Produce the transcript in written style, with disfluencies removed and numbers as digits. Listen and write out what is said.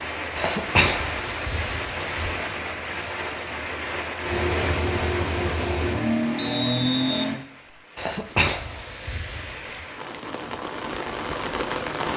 (no speech)